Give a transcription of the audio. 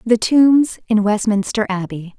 The Tombs in Westminster Abbey.